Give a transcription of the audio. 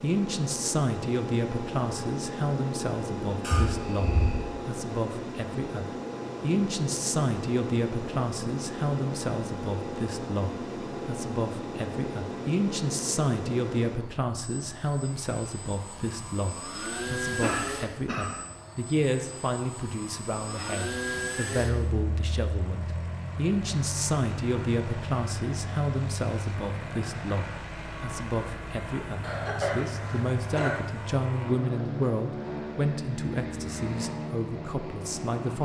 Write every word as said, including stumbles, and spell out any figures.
The ancient society of the upper classes held themselves above this law, as above every other. The ancient society of the upper classes held themselves above this law, as above every other. The ancient society of the upper classes held themselves above this law, as above every other. The years finally produce around the head the venerable dishevelment. The ancient society of the upper classes held themselves above this law, as above every other. Swiss, the most delicate and charming women in the world, went into ecstasies over couplets like the following.